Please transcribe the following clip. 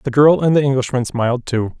The girl and the Englishman smiled too.